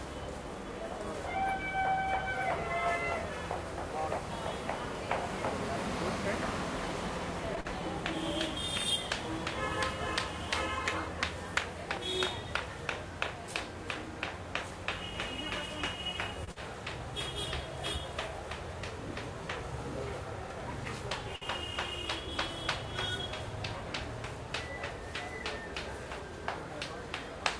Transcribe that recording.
(no speech)